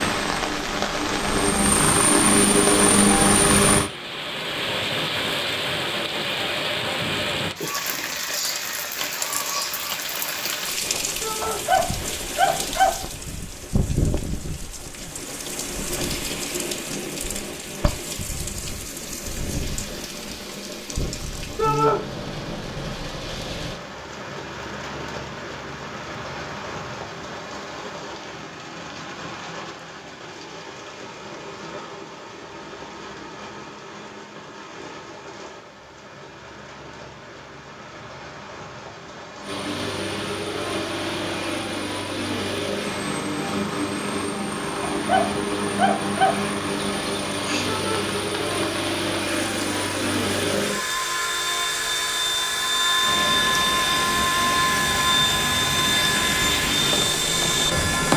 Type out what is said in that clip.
(no speech)